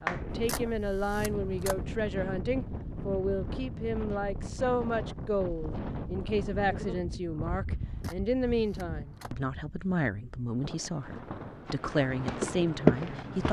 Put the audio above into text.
I'll take him in a line when we go treasure hunting, for we'll keep him like so much gold, in case of accidents, you mark. And in the meantime... Not help admiring the moment he saw her, declaring at the same time he thought